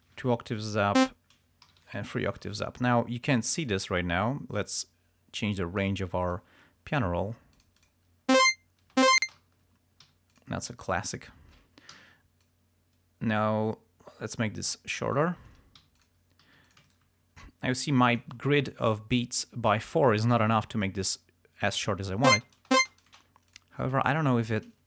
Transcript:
2 octaves up, and 3 octaves up. Now you can't see this right now. Let's change the range of our piano roll. That's a classic. Now let's make this shorter. Now you see my grid of beats by 4 is not enough to make this as short as I want it. However, I don't know if it